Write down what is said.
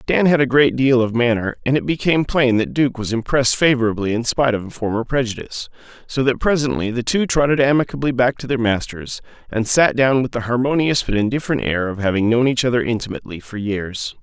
Dan had a great deal of manner, and it became plain that Duke was impressed favorably in spite of former prejudice, so that presently the two trotted amicably back to their masters, and sat down with the harmonious but indifferent air of having known each other intimately for years.